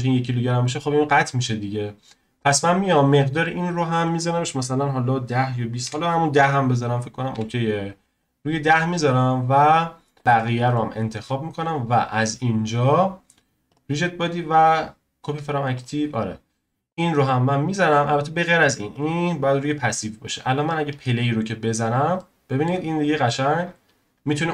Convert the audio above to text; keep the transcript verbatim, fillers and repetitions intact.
یک کیلوگرم بشه خب این قطع میشه دیگه. پس من میام مقدار این رو هم میذارمش مثلا حالا ده یا بیست، حالا همون ده هم بذارم فکر کنم اوکیه. روی ده میذارم و بقیه رو هم انتخاب میکنم و از اینجا ریجکت بادی و کپی فرام اکتیو، آره این رو هم من میزنم. البته به غیر از این این باید روی پسیو باشه. الان من اگه پلی رو که بزنم ببینید این دیگه قشنگ میتونه